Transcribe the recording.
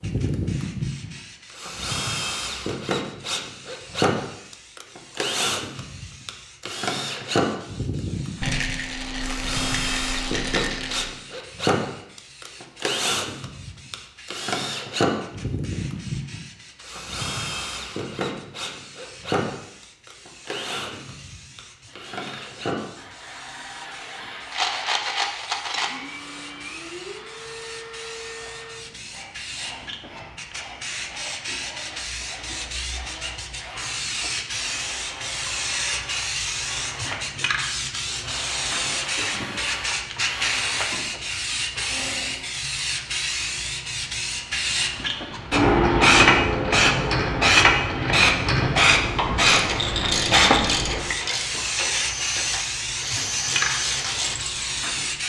(no speech)